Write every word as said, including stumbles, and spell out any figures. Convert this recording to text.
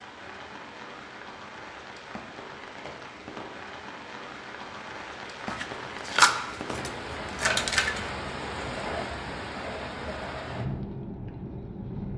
(no speech)